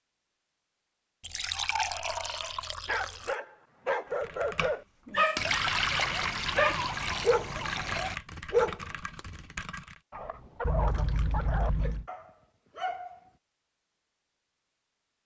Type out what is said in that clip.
(no speech)